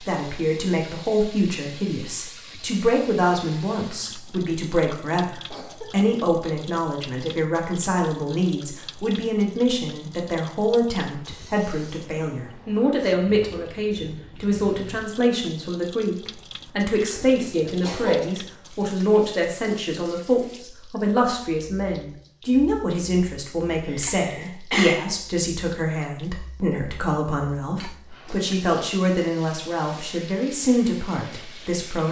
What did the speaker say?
That appeared to make the whole future hideous. To break with Osmond once would be to break forever. Any open acknowledgement of irreconcilable needs would be an admission that their whole attempt had proved a failure. Nor did they omit on occasion to resort to translations from the Greek, and to expatiate in the praise, or to launch their censures on the faults, of illustrious men. "Do you know what his interest will make him say?" he asked as he took her hand. It didn't hurt to call upon Ralph, but she felt sure that unless Ralph should very soon depart, this prone